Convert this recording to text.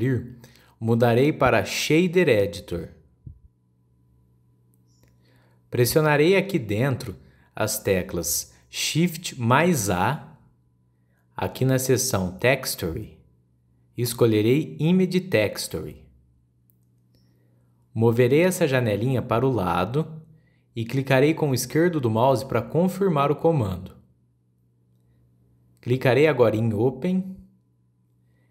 mudarei para Shader Editor. Pressionarei aqui dentro as teclas Shift mais A, aqui na seção Texture, escolherei Image Texture. Moverei essa janelinha para o lado e clicarei com o esquerdo do mouse para confirmar o comando. Clicarei agora em Open